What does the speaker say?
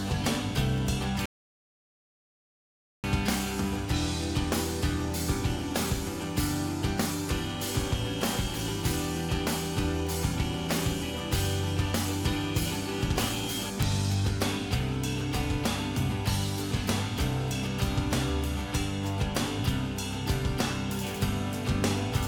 (no speech)